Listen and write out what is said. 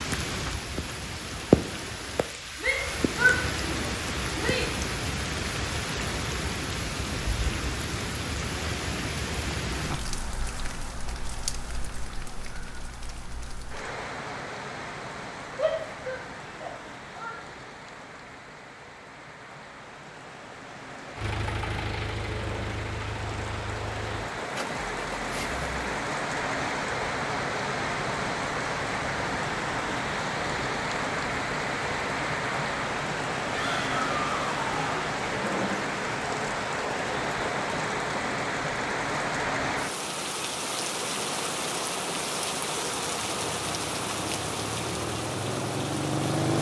(no speech)